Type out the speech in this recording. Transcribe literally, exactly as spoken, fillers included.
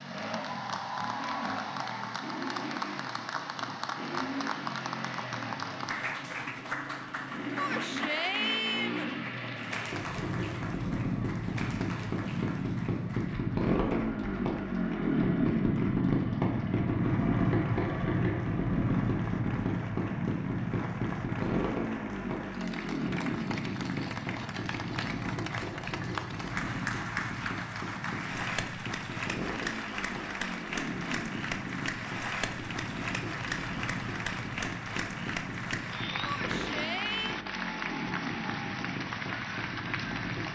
(no speech)